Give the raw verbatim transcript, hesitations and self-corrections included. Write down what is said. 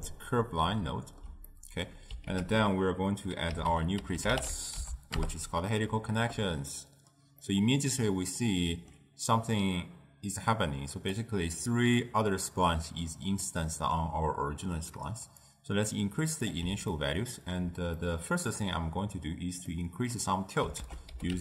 curve line node. Okay, and then we're going to add our new presets, which is called helical connections. So immediately we see something is happening. So basically three other splines is instanced on our original splines. So let's increase the initial values, and uh, the first thing I'm going to do is to increase some tilt